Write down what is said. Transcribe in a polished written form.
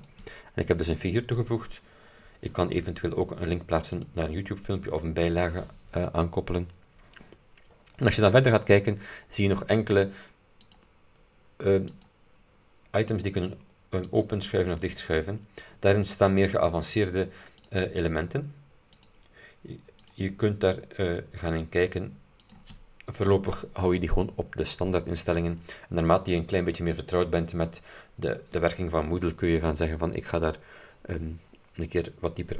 En ik heb dus een figuur toegevoegd. Ik kan eventueel ook een link plaatsen naar een YouTube filmpje of een bijlage aankoppelen. En als je dan verder gaat kijken, zie je nog enkele items die kunnen openschuiven of dichtschuiven. Daarin staan meer geavanceerde elementen. Je kunt daar gaan in kijken. Voorlopig hou je die gewoon op de standaard instellingen. En naarmate je een klein beetje meer vertrouwd bent met de werking van Moodle, kun je gaan zeggen van ik ga daar een keer wat dieper